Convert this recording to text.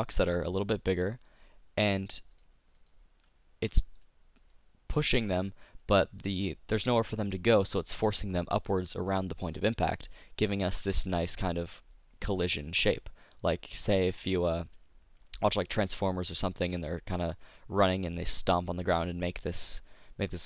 blocks that are a little bit bigger, and it's pushing them, but there's nowhere for them to go, so it's forcing them upwards around the point of impact, giving us this nice kind of collision shape. Like, say if you watch like Transformers or something, and they're kind of running and they stomp on the ground and make this